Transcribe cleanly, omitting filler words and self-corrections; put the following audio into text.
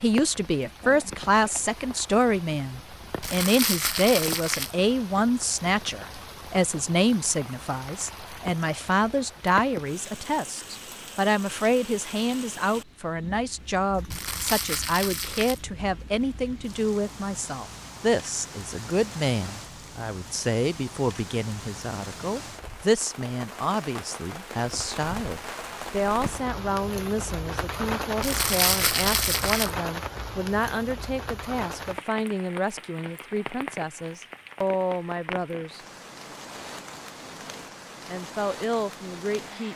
He used to be a first-class second-story man, and in his day was an A1 snatcher, as his name signifies, and my father's diaries attest. But I'm afraid his hand is out for a nice job such as I would care to have anything to do with myself. This is a good man, I would say before beginning his article. This man obviously has style. They all sat round and listened as the king told his tale and asked if one of them would not undertake the task of finding and rescuing the 3 princesses. Oh, my brothers, and fell ill from the great heat